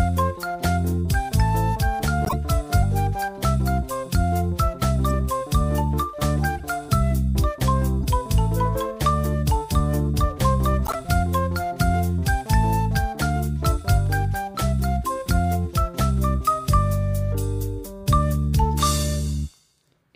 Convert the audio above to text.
(no speech)